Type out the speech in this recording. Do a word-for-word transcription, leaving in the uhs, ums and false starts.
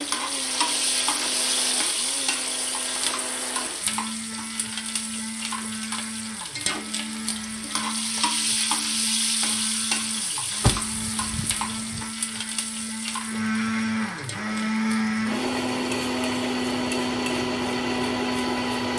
(no speech)